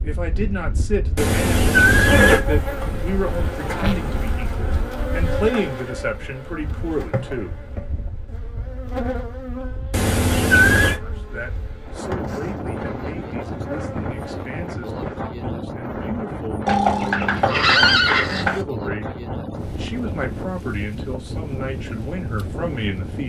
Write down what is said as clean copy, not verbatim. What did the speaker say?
If I did not sit, the man that we were all pretending to be equal, and playing the deception pretty poorly, too. That so lately have made these glistening expanses complex and beautiful. Chivalry. She was my property until some knight should win her from me in the field.